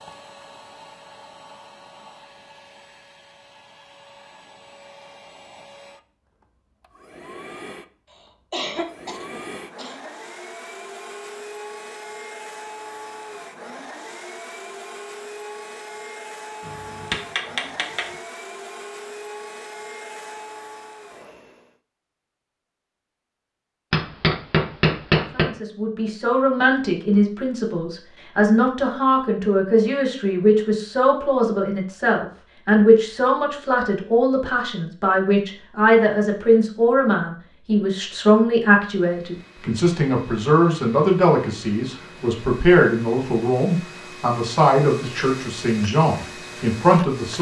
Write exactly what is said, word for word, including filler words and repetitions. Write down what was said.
Would be so romantic in his principles as not to hearken to a casuistry which was so plausible in itself, and which so much flattered all the passions by which, either as a prince or a man, he was strongly actuated. Consisting of preserves and other delicacies, was prepared in the little room on the side of the church of Saint Jean, in front of the